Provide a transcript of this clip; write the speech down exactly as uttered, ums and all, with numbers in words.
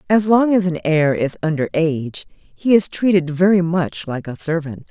As long as an heir is underage, he is treated very much like a servant.